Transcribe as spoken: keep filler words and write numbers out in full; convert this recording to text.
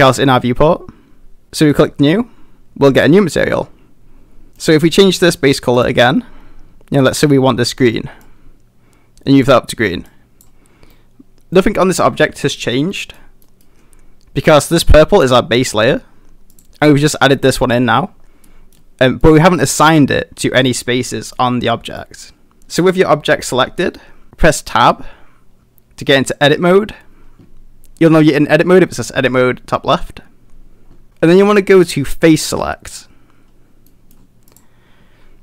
else in our viewport. So we click new, we'll get a new material. So if we change this base color again, you know, let's say we want this green, and move that up to green. Nothing on this object has changed because this purple is our base layer, and we've just added this one in now, um, but we haven't assigned it to any spaces on the object. So with your object selected, press tab to get into edit mode. You'll know you're in edit mode if it says edit mode top left, and then you want to go to face select.